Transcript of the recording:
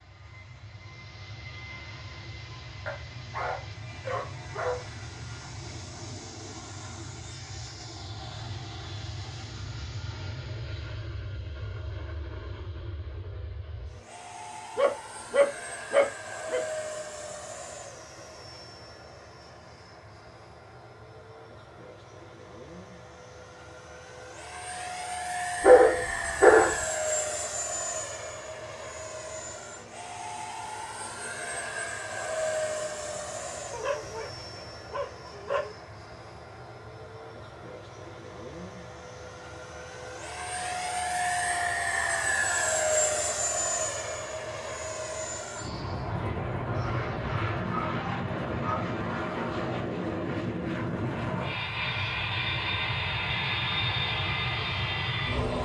(no speech)